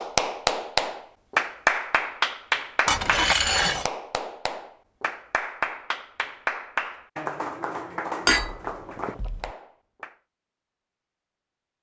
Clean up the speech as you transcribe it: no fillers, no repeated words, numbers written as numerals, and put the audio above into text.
(no speech)